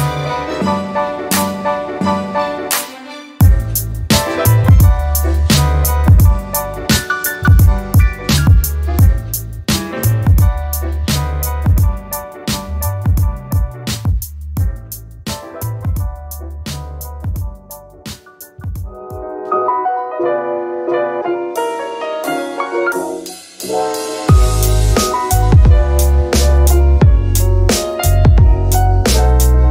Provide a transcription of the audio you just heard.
(no speech)